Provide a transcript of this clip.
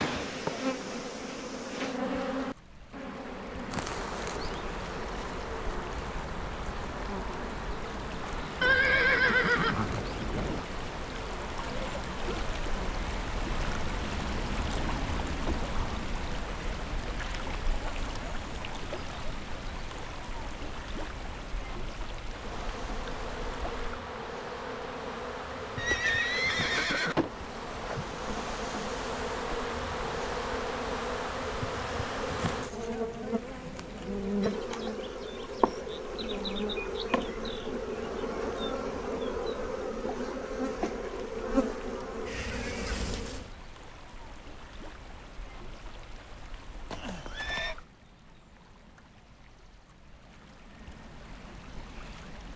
(no speech)